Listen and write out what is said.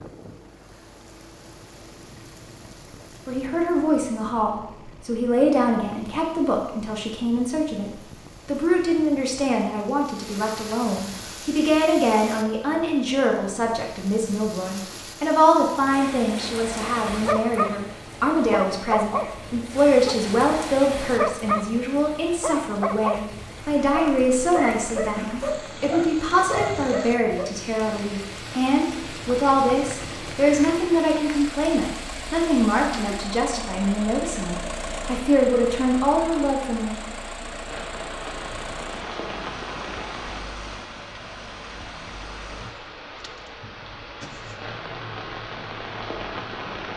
For he heard her voice in the hall, so he lay down again and kept the book until she came in search of it. The brute didn't understand that I wanted to be left alone. He began again on the unendurable subject of Miss Milborn, and of all the fine things she was to have when he married her. Armadale was present, and flourished his well-filled purse in his usual insufferable way. My diary is so nicely bound, it would be positive barbarity to tear out a leaf, and, with all this, there is nothing that I can complain of, nothing marked enough to justify me in noticing it. I fear it would have turned all her love from me.